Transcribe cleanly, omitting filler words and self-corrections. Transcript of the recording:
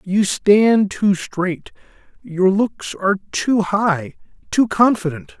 You stand too straight. Your looks are too high, too confident.